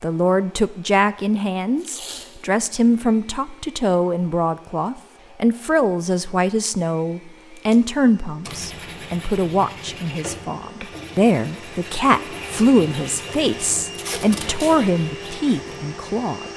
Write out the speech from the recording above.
The Lord took Jack in hands, dressed him from top to toe in broadcloth, and frills as white as snow, and turnpumps, and put a watch in his fob. There the cat flew in his face, and tore him with teeth and claws.